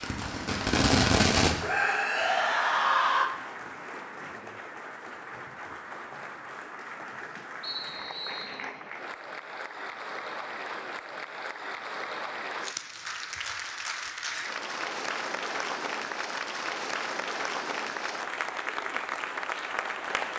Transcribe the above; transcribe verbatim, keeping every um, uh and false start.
(no speech)